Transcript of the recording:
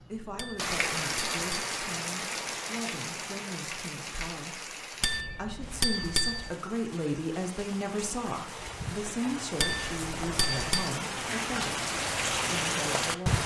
If I were a good loving, generous King's Palace, I should soon be such a great lady as they never saw. The same sort she used at home, but better.